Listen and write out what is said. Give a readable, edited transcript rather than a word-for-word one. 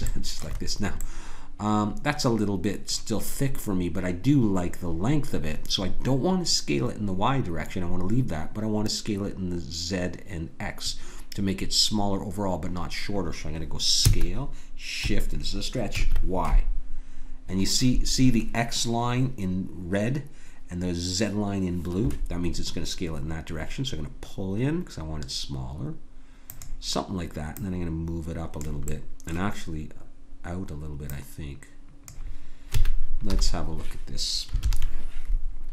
just like this now. That's a little bit still thick for me, but I do like the length of it. So I don't want to scale it in the Y direction. I want to leave that, but I want to scale it in the Z and X to make it smaller overall, but not shorter. So I'm going to go scale, shift, and this is a stretch, Y. And you see the X line in red and the Z line in blue. That means it's going to scale it in that direction. So I'm going to pull in because I want it smaller. Something like that. And then I'm going to move it up a little bit. And actually out a little bit, I think. Let's have a look at this.